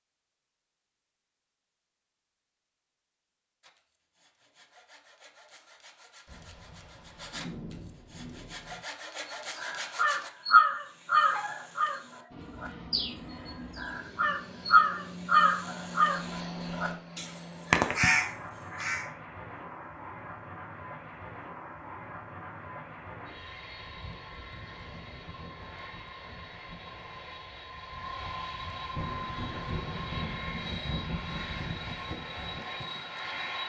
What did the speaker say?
(no speech)